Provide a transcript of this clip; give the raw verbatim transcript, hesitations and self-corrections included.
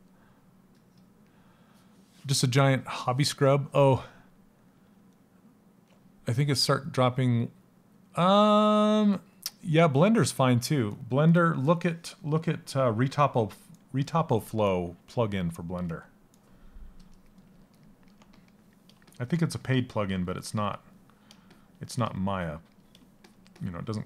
Just a giant hobby scrub. Oh, I think it's start dropping. Um, yeah, Blender's fine too. Blender, look at look at uh, Retopo Retopo Flow plugin for Blender. I think it's a paid plugin, but it's not. It's not Maya. You know, it doesn't